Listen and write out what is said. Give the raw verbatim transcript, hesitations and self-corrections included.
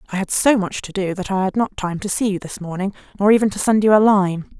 I had so much to do that I had not time to see you this morning, nor even to send you a line.